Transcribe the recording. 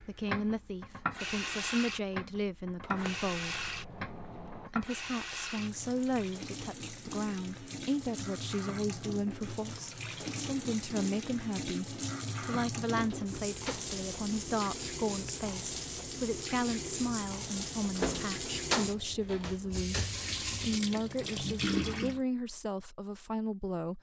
The King and the Thief, the Princess and the Jade live in the common fold." And his hat swung so low that it touched the ground. "Ain't that what she's always doing for folks? Something to make 'em happy." The light of a lantern played fitfully upon his dark, gaunt face, with its gallant smile and ominous patch. Kendall shivered dizzily. "Margaret is just delivering herself of a final blow.